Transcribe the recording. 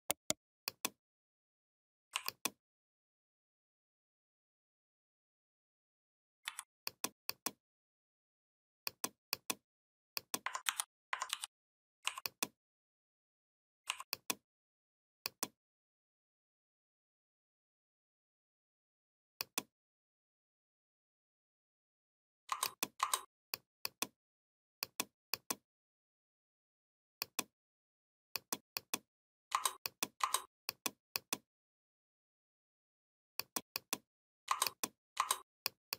(no speech)